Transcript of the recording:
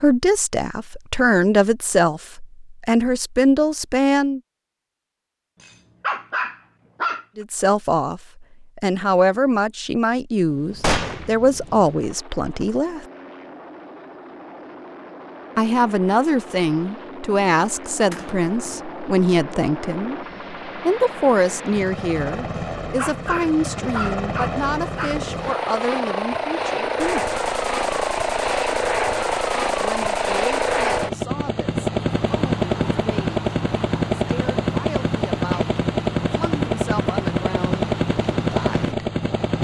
Her distaff turned of itself, and her spindle span itself off, and however much she might use, there was always plenty left. "I have another thing to ask," said the prince, when he had thanked him. "In the forest near here is a fine stream, but not a fish or other living creature in it." When the old man saw this, he foamed with rage, stared wildly about, flung himself on the ground, and died.